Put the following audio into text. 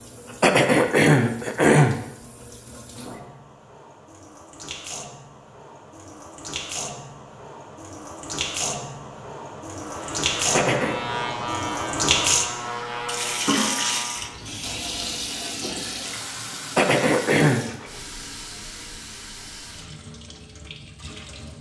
(no speech)